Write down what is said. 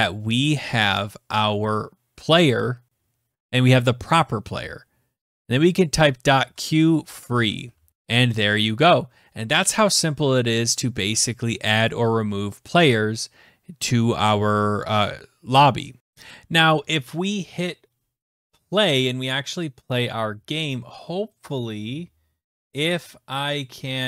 that we have our player and we have the proper player. And then we can type .qfree, and there you go. And that's how simple it is to basically add or remove players to our lobby. Now, if we hit play and we actually play our game, hopefully, if I can